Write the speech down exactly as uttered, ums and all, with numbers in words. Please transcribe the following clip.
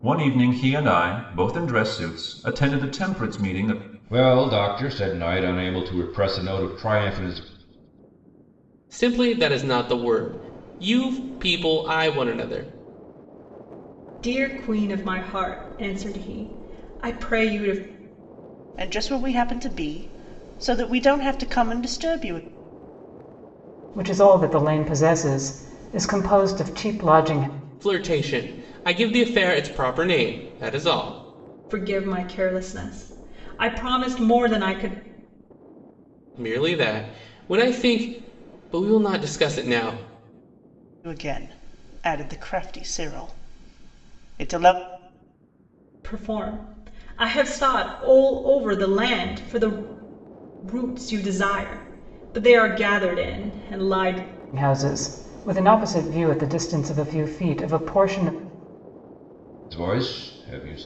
One evening he and I, both in dress suits, attended a temperance meeting that... Well, Doctor, said Knight, unable to repress a note of triumph in his... Simply, that is not the word. You people eye one another. Dear Queen of my heart, answered he, I pray you to... And just where we happen to be, so that we don't have to come and disturb you. Which is all that the lane possesses, is composed of cheap lodging. Flirtation. I give the affair its proper name, that is all. Forgive my carelessness. I promised more than I could... Merely that. When I think... But we will not discuss it now. Again, added the crafty Cyril. It's a love... Perform. I have sought all over the land for the roots you desire, but they are gathered in and lied... Houses, with an opposite view at the distance of a few feet of a portion of... His voice, have you...